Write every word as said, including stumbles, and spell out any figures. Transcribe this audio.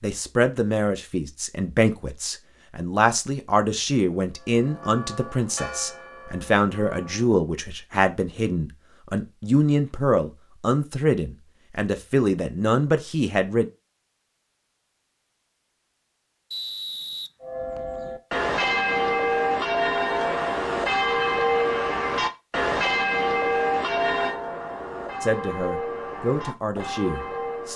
they spread the marriage feasts and banquets, and lastly Ardashir went in unto the princess, and found her a jewel which had been hidden, an union pearl unthridden, and a filly that none but he had ridden. Said to her, Go to Ardashir,